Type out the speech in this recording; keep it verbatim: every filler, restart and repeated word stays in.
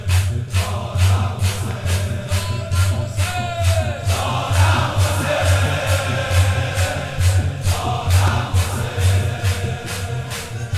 (no speech)